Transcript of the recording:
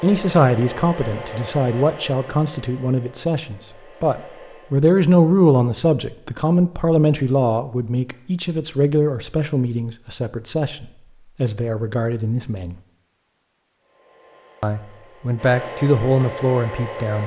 Any society is competent to decide what shall constitute one of its sessions, but where there is no rule on the subject, the common parliamentary law would make each of its regular or special meetings a separate session, as they are regarded in this manual. I went back to the hole in the floor and peeped down.